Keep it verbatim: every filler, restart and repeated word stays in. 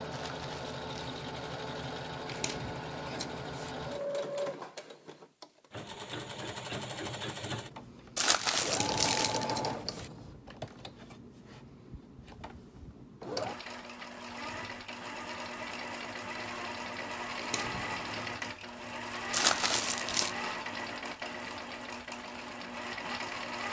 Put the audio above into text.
(no speech)